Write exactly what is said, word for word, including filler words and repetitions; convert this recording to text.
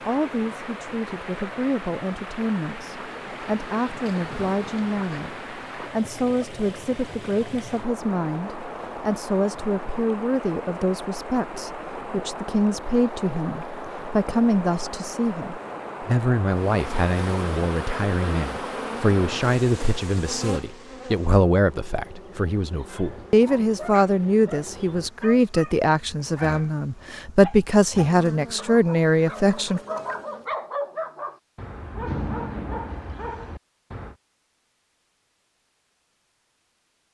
All these he treated with agreeable entertainments, and after an obliging manner, and so as to exhibit the greatness of his mind, and so as to appear worthy of those respects which the kings paid to him, by coming thus to see him. Never in my life had I known a more retiring man, for he was shy to the pitch of imbecility, yet well aware of the fact, for he was no fool. David his father knew this. He was grieved at the actions of Amnon, but because he had an extraordinary affection